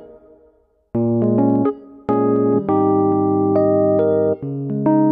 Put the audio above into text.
(no speech)